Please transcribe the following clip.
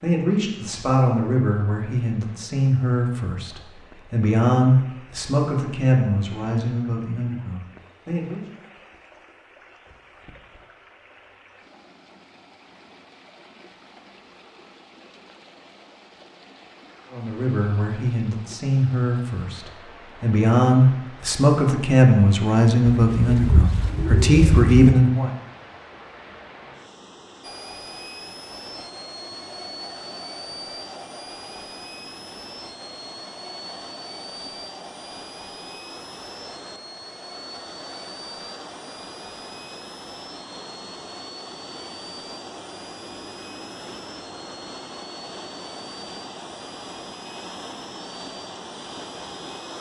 They had reached the spot on the river where he had seen her first, and beyond, the smoke of the cabin was rising above the undergrowth. They had reached. On the river where he had seen her first, and beyond, the smoke of the cabin was rising above the undergrowth. Her teeth were even and white.